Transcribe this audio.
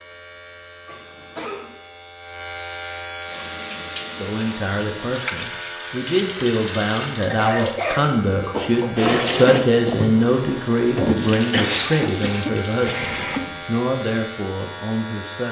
So entirely personal. We did feel bound that our conduct should be such as in no degree to bring discredit on her husband, nor therefore on herself.